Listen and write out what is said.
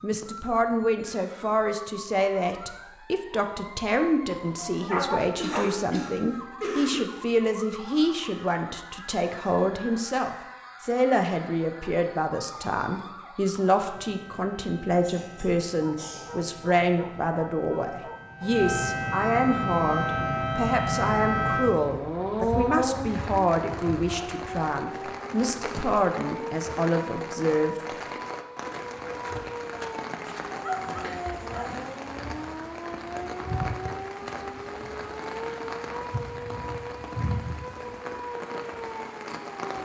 Mr. Pardon went so far as to say that if Dr. Tarry didn't see his way to do something, he should feel as if he should want to take hold himself. Selah had reappeared by this time. His lofty, contemplative person was framed by the doorway. Yes, I am hard. Perhaps I am cruel, but we must be hard if we wish to triumph. Mr. Pardon, as Olive observed,